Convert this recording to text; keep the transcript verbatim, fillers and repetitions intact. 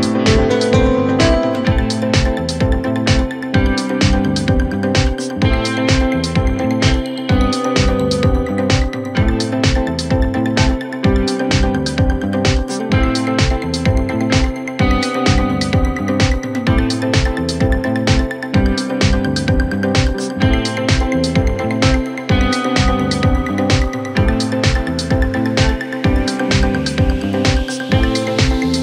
(no speech)